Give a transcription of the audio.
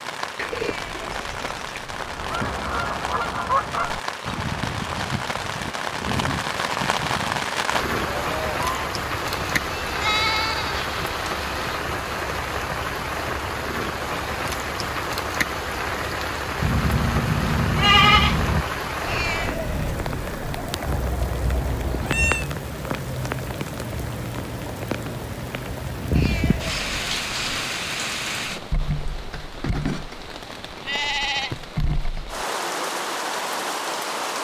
(no speech)